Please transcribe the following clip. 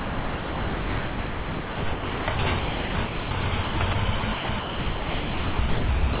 (no speech)